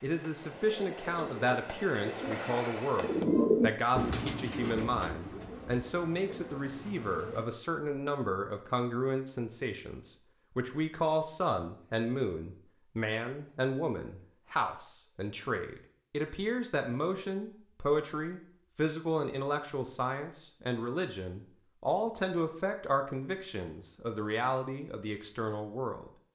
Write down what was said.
It is a sufficient account of that appearance we call the world, that God would teach a human mind, and so makes it the receiver of a certain number of congruent sensations, which we call sun and moon, man and woman, house and trade. It appears that motion, poetry, physical and intellectual science, and religion, all tend to affect our convictions of the reality of the external world.